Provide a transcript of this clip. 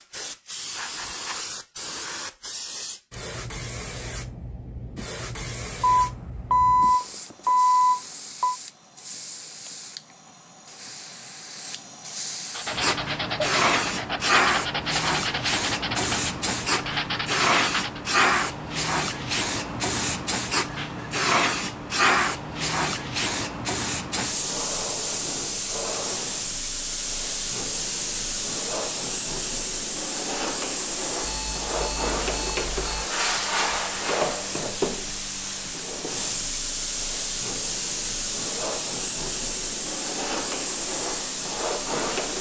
(no speech)